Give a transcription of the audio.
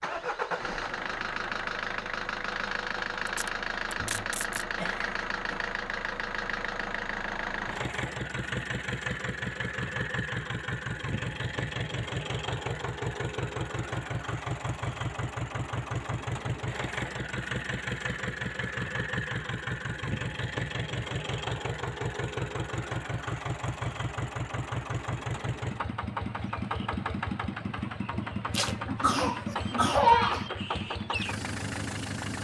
(no speech)